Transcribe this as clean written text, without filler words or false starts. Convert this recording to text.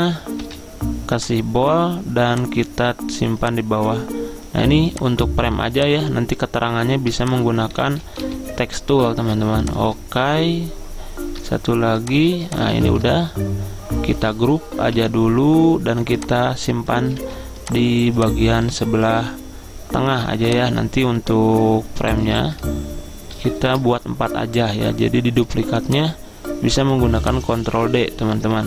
kasih bol dan kita simpan di bawah. Nah, ini untuk frame aja ya, nanti keterangannya bisa menggunakan text tool teman-teman. Oke, satu lagi. Nah, ini udah, kita grup aja dulu dan kita simpan di bagian sebelah tengah aja ya. Nanti untuk framenya kita buat 4 aja ya, jadi di duplikatnya bisa menggunakan Ctrl D teman-teman.